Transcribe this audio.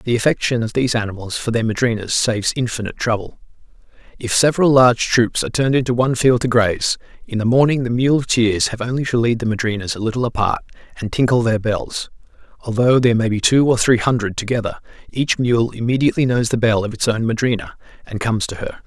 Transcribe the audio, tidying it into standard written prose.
The affection of these animals for their madrinas saves infinite trouble. If several large troops are turned into one field to graze, in the morning the muleteers have only to lead the madrinas a little apart and tinkle their bells. Although there may be 200 or 300 together, each mule immediately knows the bell of its own madrina and comes to her.